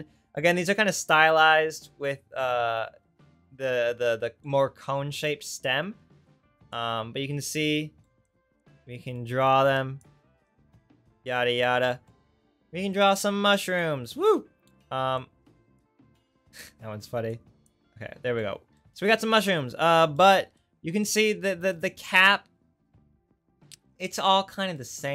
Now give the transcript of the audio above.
Again, these are kind of stylized with the more cone-shaped stem. But you can see we can draw them. Yada yada. We can draw some mushrooms. Woo! That one's funny. Okay, there we go. So we got some mushrooms. But you can see the cap. It's all kind of the same.